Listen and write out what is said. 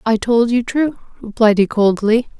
I told you true, replied he coldly.